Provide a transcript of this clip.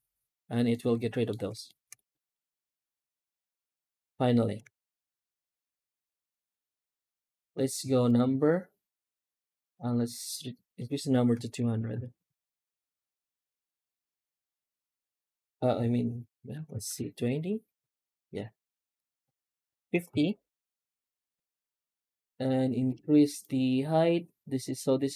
and it will get rid of those. Finally, let's go number, and let's increase the number to 200. Let's see, 20, yeah, 50, and increase the height. This is